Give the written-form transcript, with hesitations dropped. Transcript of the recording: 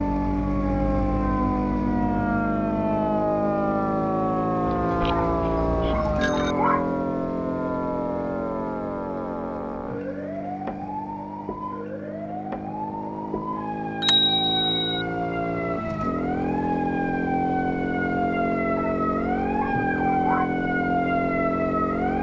(no speech)